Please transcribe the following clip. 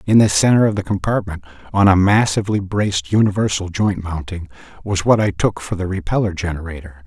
In the center of the compartment, on a massively braced universal joint mounting, was what I took for the repeller generator.